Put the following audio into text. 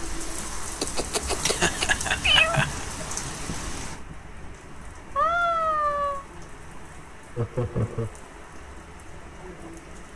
(no speech)